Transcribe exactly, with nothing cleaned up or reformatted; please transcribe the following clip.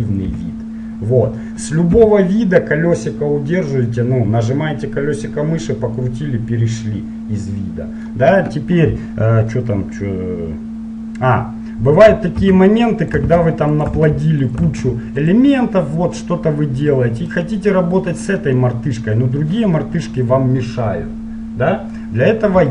вид. Вот. С любого вида колесико удерживаете, ну, нажимаете колесико мыши, покрутили, перешли из вида. Да, теперь, э, что там, что... А, бывают такие моменты, когда вы там наплодили кучу элементов, вот что-то вы делаете, и хотите работать с этой мартышкой, но другие мартышки вам мешают. Да? Для этого